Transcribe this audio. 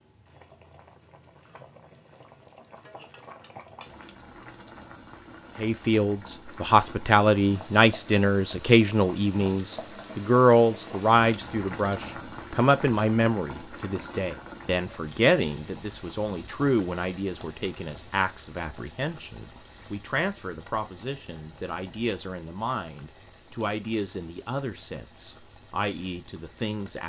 Hayfields, the hospitality, nice dinners, occasional evenings, the girls, the rides through the brush come up in my memory to this day. Then, forgetting that this was only true when ideas were taken as acts of apprehension, we transfer the proposition that ideas are in the mind to ideas in the other sense, i.e. to the things